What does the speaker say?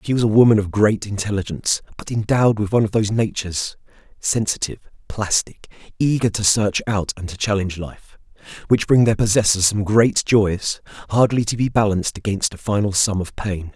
She was a woman of great intelligence, but endowed with one of those natures, sensitive, plastic, eager to search out and to challenge life, which bring their possessors some great joys, hardly to be balanced against a final sum of pain.